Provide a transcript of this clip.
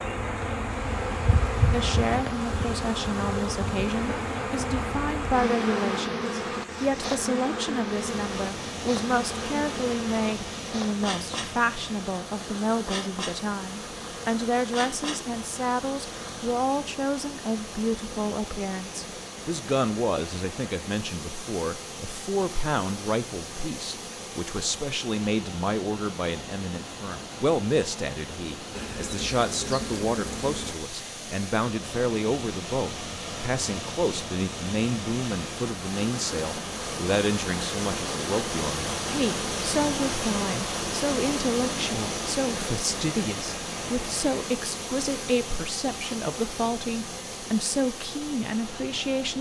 The share in the procession on this occasion is defined by regulations, yet the selection of this number was most carefully made from the most fashionable of the nobles of the time, and their dresses and saddles were all chosen of beautiful appearance. This gun was, as I think I've mentioned before, a 4-pound rifled piece, which was specially made to my order by an eminent firm. Well missed, added he, as the shot struck the water close to us, and bounded fairly over the boat, passing close beneath the main boom and foot of the mainsail, without injuring so much as the rope yarn. He, so refined, so intellectual, so fastidious, with so exquisite a perception of the faulty, and so keen an appreciation